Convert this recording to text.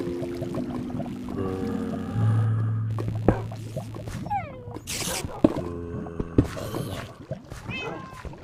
(no speech)